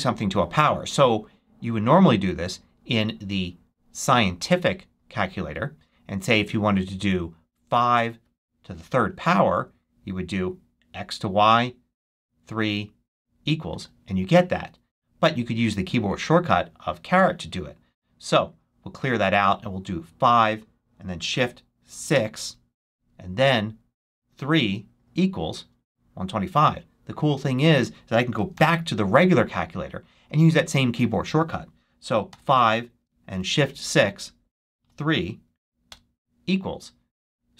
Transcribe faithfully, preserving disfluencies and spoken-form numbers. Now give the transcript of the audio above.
something to a power. So you would normally do this in the scientific calculator. And say if you wanted to do five to the third power, you would do x to y, three equals, and you get that. But you could use the keyboard shortcut of caret to do it. So we'll clear that out and we'll do five and then shift six and then three equals one twenty-five. The cool thing is that I can go back to the regular calculator and use that same keyboard shortcut. So five and shift six, three equals.